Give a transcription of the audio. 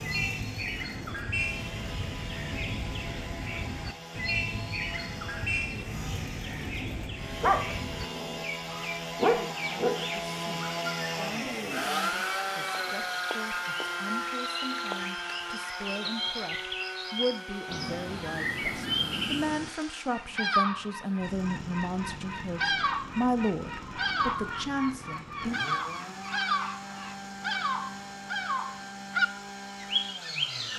Would be a very wide guess. The man from Shropshire ventures another remonstrative hope. My lord, but the Chancellor...